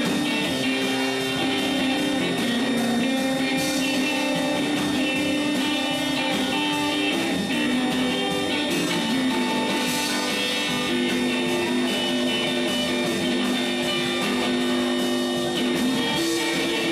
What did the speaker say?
(no speech)